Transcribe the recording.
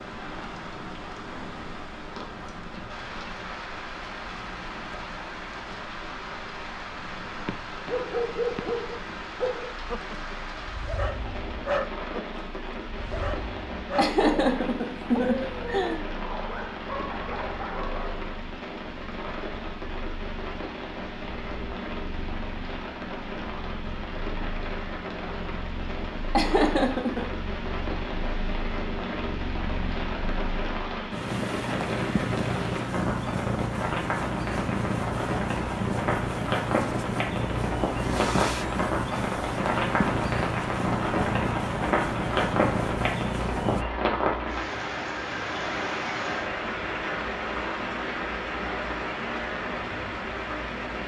(no speech)